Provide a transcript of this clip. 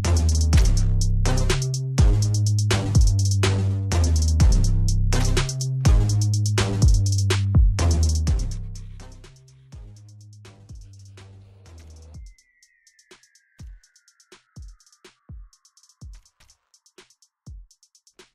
(no speech)